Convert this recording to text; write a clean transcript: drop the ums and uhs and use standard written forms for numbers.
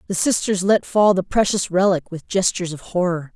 The sisters let fall the precious relic with gestures of horror.